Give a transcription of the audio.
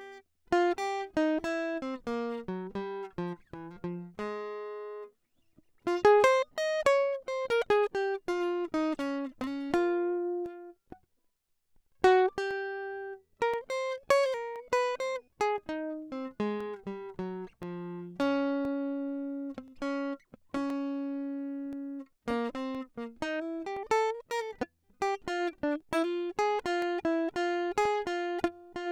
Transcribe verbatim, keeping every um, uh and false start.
(no speech)